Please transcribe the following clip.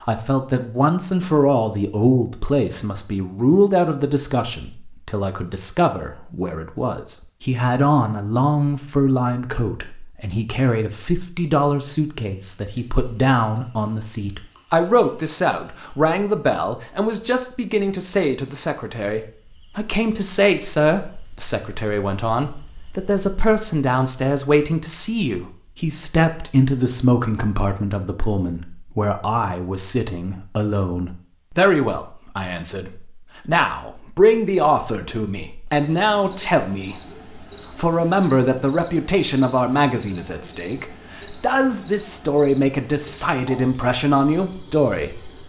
I felt that once and for all the old place must be ruled out of the discussion till I could discover where it was. He had on a long fur-lined coat, and he carried a $50 suitcase that he put down on the seat. I wrote this out, rang the bell, and was just beginning to say to the secretary, "I came to say, sir," the secretary went on, "that there's a person downstairs waiting to see you." He stepped into the smoking compartment of the Pullman, where I was sitting alone. "Very well," I answered. "Now, bring the author to me. And now tell me, for remember that the reputation of our magazine is at stake, does this story make a decided impression on you?" "Story?